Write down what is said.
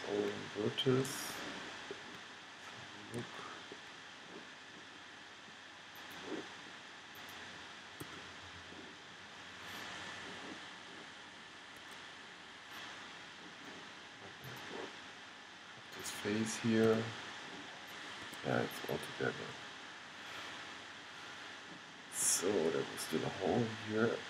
wird es das Face hier, ja, it's all together. So, that was still a hole here.